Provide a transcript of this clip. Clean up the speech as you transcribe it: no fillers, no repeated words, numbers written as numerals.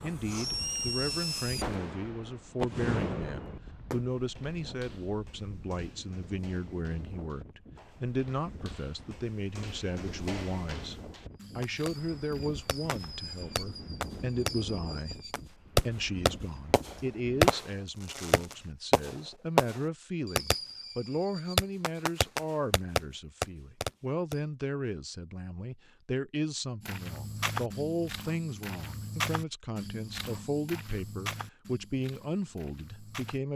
Indeed, the Reverend Frank Novy was a forbearing man, who noticed many sad warps and blights in the vineyard wherein he worked, and did not profess that they made him savagely wise. I showed her there was one to help her, and it was I, and she is gone. It is, as Mr. Wilksmith says, a matter of feeling, but Lord, how many matters are matters of feeling? Well, then, there is, said Lamley. There is something wrong. The whole thing's wrong. And from its contents, a folded paper, which being unfolded, became